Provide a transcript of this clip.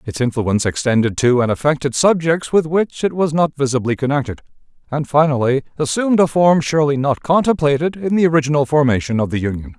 Its influence extended to and affected subjects with which it was not visibly connected, and finally assumed a form surely not contemplated in the original formation of the Union.